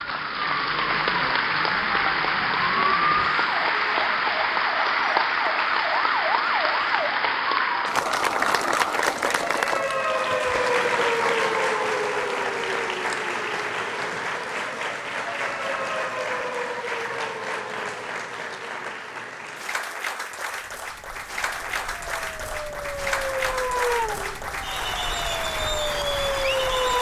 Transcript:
(no speech)